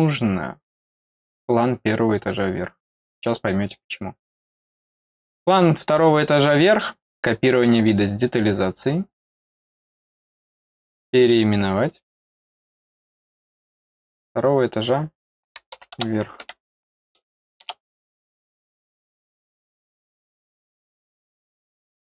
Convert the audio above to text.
нужно план первого этажа вверх. Сейчас поймете почему. План второго этажа вверх. Копирование вида с детализацией. Переименовать. Второго этажа вверх.